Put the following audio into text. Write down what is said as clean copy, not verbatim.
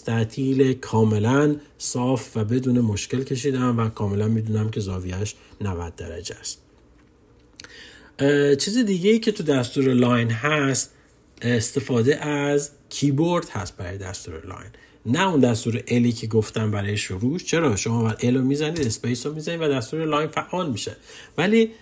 تعطیل کاملا صاف و بدون مشکل کشیدم و کاملا میدونم که زاویهش 90 درجه است. چیز دیگه ای که تو دستور لاین هست استفاده از کیبورد هست برای دستور لاین، نه اون دستور الی که گفتم برای شروع. چرا؟ شما ال رو میزنید، اسپیس رو میزنید و دستور لاین فعال میشه. ولی